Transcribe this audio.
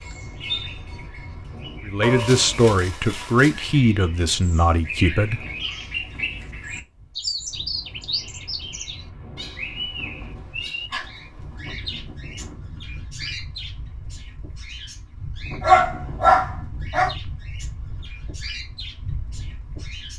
Related this story, took great heed of this naughty Cupid.